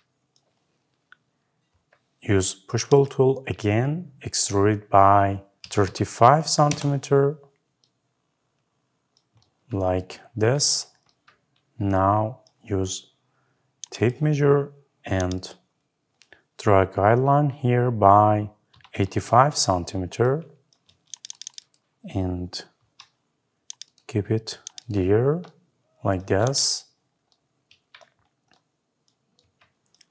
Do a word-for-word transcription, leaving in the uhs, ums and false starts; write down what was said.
Use push-pull tool again, extrude by thirty-five centimeter, like this. Now use tape measure and draw a guideline here by eighty-five centimeter and keep it there, like this.